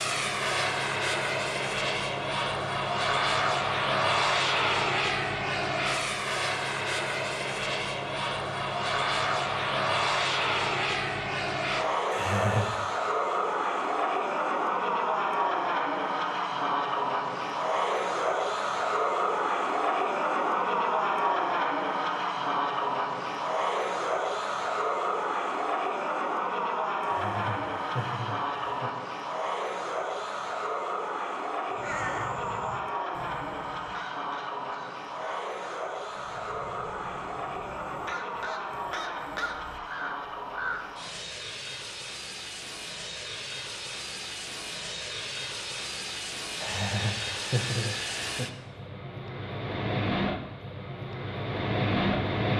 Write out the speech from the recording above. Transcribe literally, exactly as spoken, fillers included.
(no speech)